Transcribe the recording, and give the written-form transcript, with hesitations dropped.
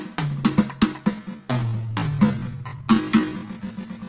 (no speech)